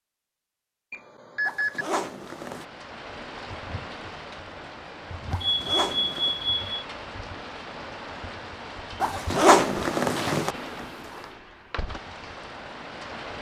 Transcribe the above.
(no speech)